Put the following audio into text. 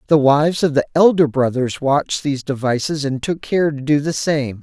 The wives of the elder brothers watched these devices and took care to do the same.